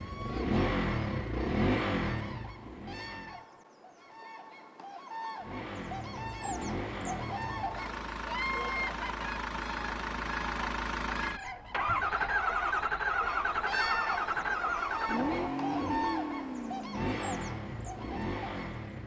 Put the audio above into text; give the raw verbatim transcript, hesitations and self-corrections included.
(no speech)